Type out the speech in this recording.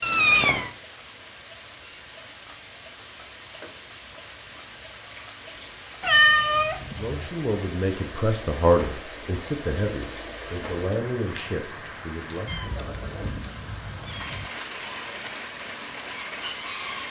Motion will make you press the harder and sit the heavier. With the landing and shift, you would less.